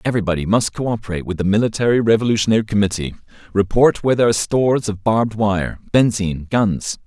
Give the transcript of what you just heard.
Everybody must cooperate with the Military Revolutionary Committee. Report where there are stores of barbed wire, benzene, guns,